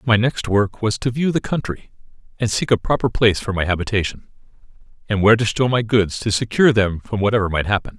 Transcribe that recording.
My next work was to view the country and seek a proper place for my habitation, and where to stow my goods to secure them from whatever might happen.